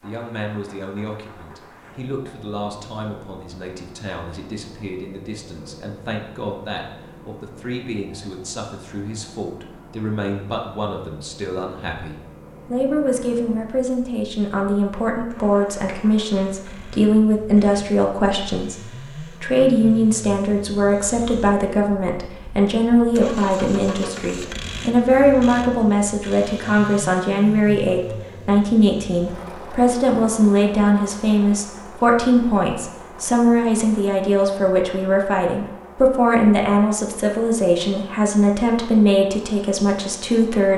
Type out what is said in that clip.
The young man was the only occupant. He looked for the last time upon his native town as it disappeared in the distance, and thanked God that, of the 3 beings who had suffered through his fault, there remained but one of them still unhappy. Labour was given representation on the important boards and commissions dealing with industrial questions. Trade union standards were accepted by the government and generally applied in industry. In a very remarkable message read to Congress on January 8, 1918, President Wilson laid down his famous 14 points, summarizing the ideals for which we were fighting. Before in the annals of civilization has an attempt been made to take as much as 2/3